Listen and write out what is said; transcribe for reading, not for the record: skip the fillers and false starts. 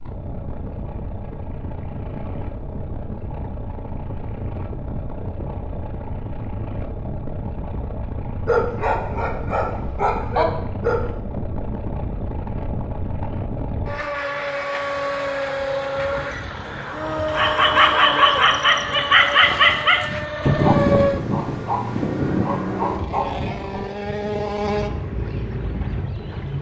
(no speech)